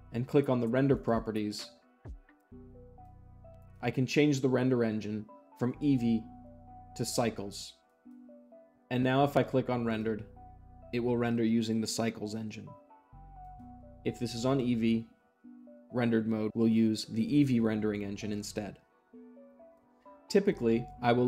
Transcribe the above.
and click on the render properties, I can change the render engine from Eevee to Cycles. And now if I click on rendered, it will render using the Cycles engine. If this is on Eevee, rendered mode will use the Eevee rendering engine instead. Typically, I will